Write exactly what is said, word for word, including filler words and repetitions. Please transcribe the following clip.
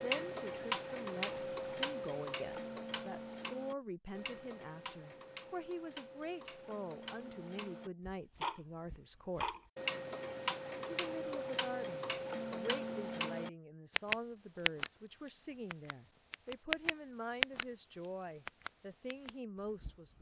Then Sir Tristram let him go again, that sore repented him after, for he was a great foe unto many good knights at King Arthur's court. To the middle of the garden, greatly delighting in the song of the birds which were singing there, they put him in mind of his joy, the thing he most was